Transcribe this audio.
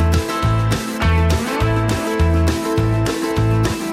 (no speech)